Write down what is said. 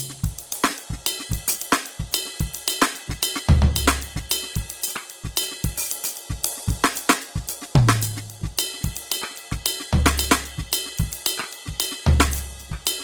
(no speech)